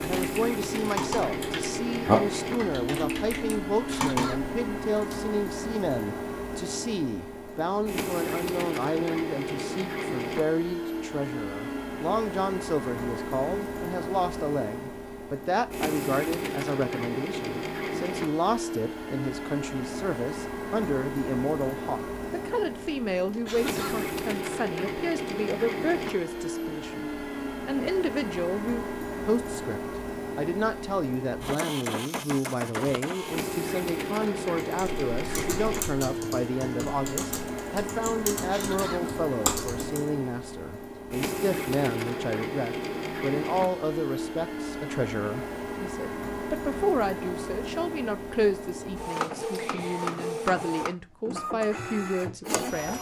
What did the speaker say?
I was going to sea myself, to sea on a schooner with a piping boatswain and pig-tailed singing seamen, to sea, bound for an unknown island and to seek for buried treasure. Long John Silver he is called, and has lost a leg, but that I regarded as a recommendation, since he lost it in his country's service under the immortal Hawk. The coloured female who waits upon Count Sunny appears to be of a virtuous disposition, an individual who... Postscript. I did not tell you that Blandly, who, by the way, is to send a consort after us if we don't turn up by the end of August, had found an admirable fellow for sailing master. A stiff man, which I regret, but in all other respects a treasurer, he said. But before I do so, shall we not close this evening of sweet communion and brotherly intercourse by a few words of prayer?